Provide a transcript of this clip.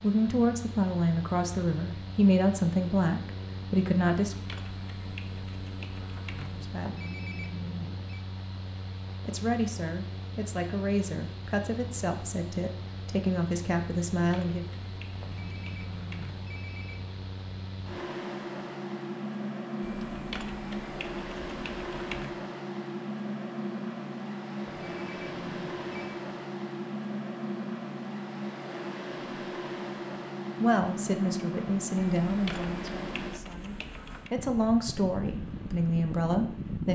Looking towards the plough line across the river, he made out something black, but he could not "It's ready, sir. It's like a razor. Cuts of itself," said Tit, taking off his cap with a smile and giving "Well," said Mr. Whitney, sitting down and drawing his wife to his side, "it's a long story," opening the umbrella.